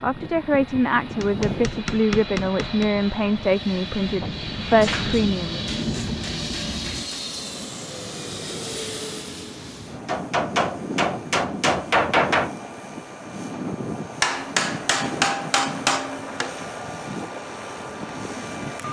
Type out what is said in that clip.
After decorating the actor with a bit of blue ribbon on which Miriam painstakingly printed First Premium.